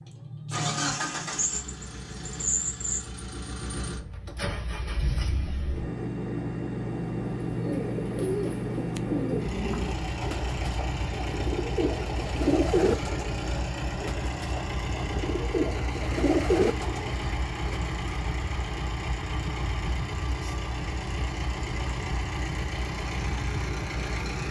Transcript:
(no speech)